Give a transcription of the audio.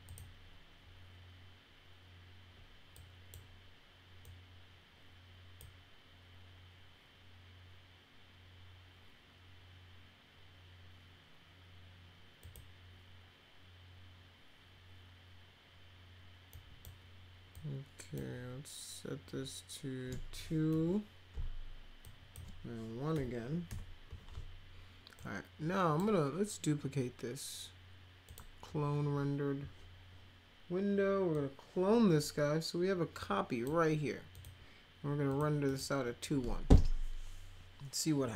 Okay, let's set this to 2 and 1 again. All right, now let's duplicate this clone rendered window. We're gonna clone this guy so we have a copy right here. And we're gonna render this out at 2.1 and see what happens.